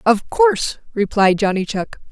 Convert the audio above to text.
"Of course," replied Johnny Chuck.